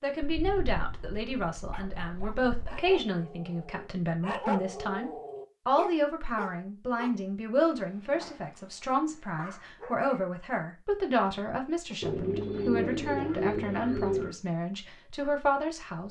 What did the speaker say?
There can be no doubt that Lady Russell and Anne were both occasionally thinking of Captain Benwick from this time. All the overpowering, blinding, bewildering first effects of strong surprise were over with her, with the daughter of Mr. Shepherd, who had returned after an unprosperous marriage to her father's house